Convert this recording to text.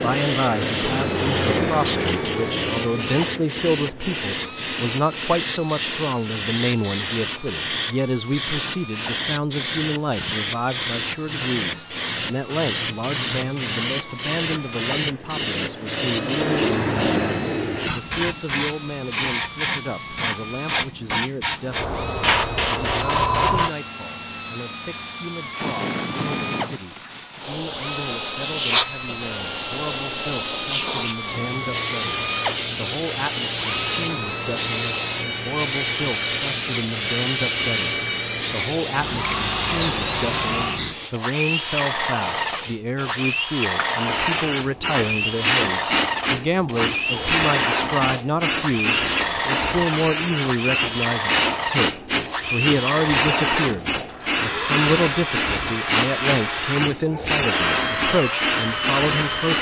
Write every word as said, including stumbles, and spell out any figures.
By and by he passed into a crossroads which, although densely filled with people, was not quite so much thronged as the main one he had quitted. Yet as we proceeded, the sounds of human life revived by sure degrees, and at length large bands of the most abandoned of the London populace were seen moving in. The spirits of the old man again flickered up as a lamp which is near its deathbed. It was now fully nightfall, and a thick, humid fog filled the city, soon ending in a settled and heavy rain. Horrible filth festered in the dammed up gutters. The whole atmosphere teemed with desolation. Horrible filth festered in the dammed up gutters. The whole atmosphere teemed with desolation. The rain fell fast, the air grew cool, and the people were retiring to their homes. The gamblers, of whom I described not a few, were still more easily recognizable, Tit, for he had already disappeared. With some little difficulty, I at length came within sight of him, approached, and followed him closely